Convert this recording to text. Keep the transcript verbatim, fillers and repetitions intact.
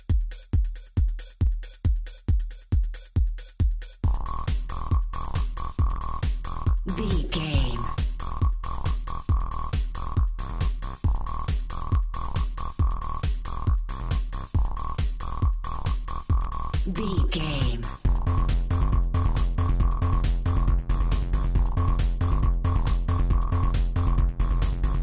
(no speech)